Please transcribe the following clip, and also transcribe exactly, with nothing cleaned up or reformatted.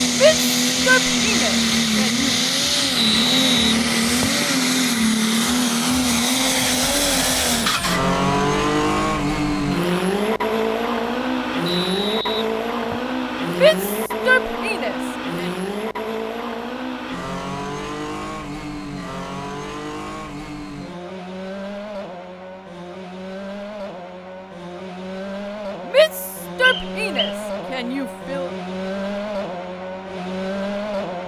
Mister Penis, can you? Mister Penis, can you? Mister Penis, can you fill